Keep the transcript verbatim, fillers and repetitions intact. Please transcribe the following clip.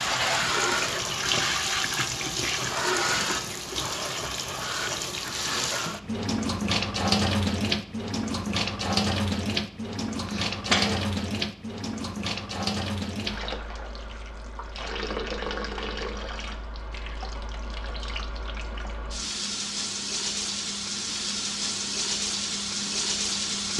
(no speech)